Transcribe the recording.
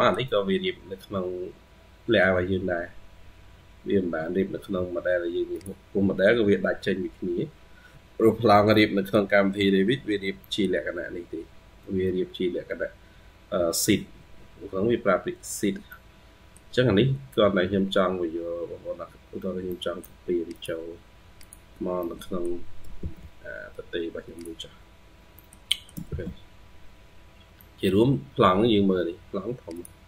bạn ấy có về điểm là không lẽ và dương này điểm bản điểm là không mà đây là gì cùng một đấy có việc đặt trên việcนี้rồi làm cái điểm là không cảm thì David về điểm chỉ lẽ cái này thì về điểm chỉ lẽ cái này xịt không bị bạc bị xịt chắc là ní còn này nhâm trang bây giờ bọn đặt tôi nhâm trang thì đi châu mà nó không tập tì bao nhiêu mùi chả chỉ đúng lắng như mờ đi lắng thầm